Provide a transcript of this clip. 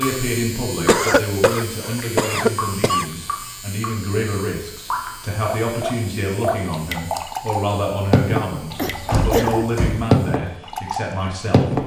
They appeared in public that they were willing to undergo inconvenience and even greater risks to have the opportunity of looking on him, or rather on her garments, but no living man there except myself.